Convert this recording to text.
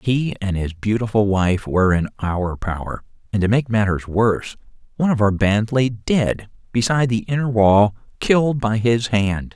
He and his beautiful wife were in our power, and to make matters worse, one of our band lay dead beside the inner wall, killed by his hand.